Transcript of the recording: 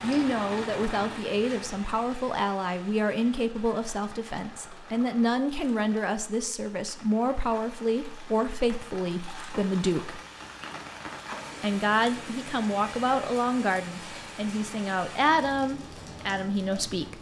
You know that without the aid of some powerful ally, we are incapable of self-defense, and that none can render us this service more powerfully or faithfully than the Duke. And God, he come walk about along garden, and he sing out, Adam. Adam, he no speak.